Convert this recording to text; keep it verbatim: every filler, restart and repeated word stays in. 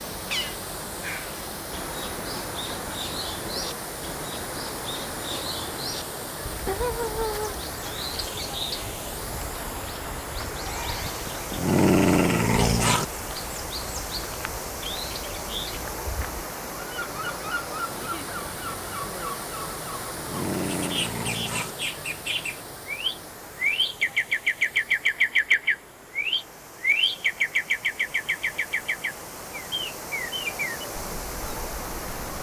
(no speech)